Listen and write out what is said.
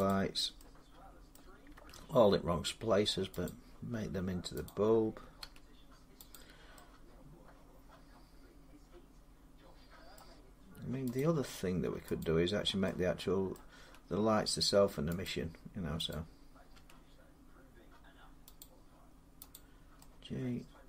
lights, all in wrong places, but make them into the bulb. I mean, the other thing that we could do is actually make the lights themselves an emission, you know, so G